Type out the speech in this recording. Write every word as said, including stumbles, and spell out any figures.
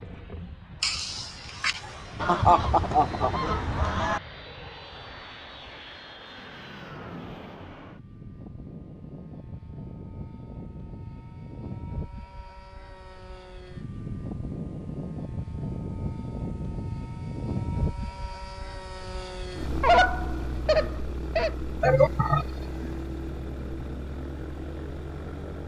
(no speech)